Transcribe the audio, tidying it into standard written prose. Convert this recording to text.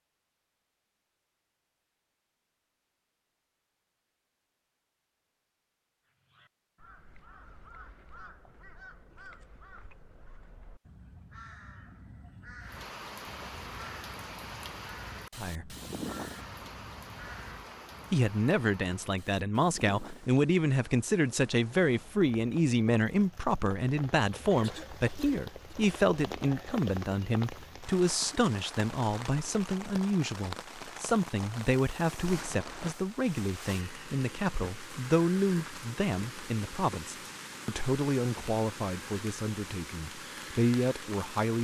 He had never danced like that in Moscow, and would even have considered such a very free and easy manner improper and in bad form, but here he felt it incumbent on him to astonish them all by something unusual, something they would have to accept as the regular thing in the capital, though new to them in the province. Totally unqualified for this undertaking. They yet were highly